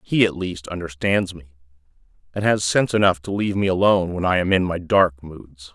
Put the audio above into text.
He at least understands me, and has sense enough to leave me alone when I am in my dark moods.